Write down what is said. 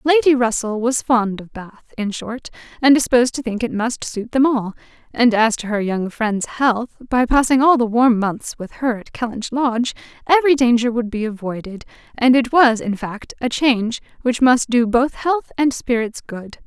Lady Russell was fond of Bath, in short, and disposed to think it must suit them all, and as to her young friend's health, by passing all the warm months with her at Kellynch Lodge, every danger would be avoided, and it was, in fact, a change which must do both health and spirits good.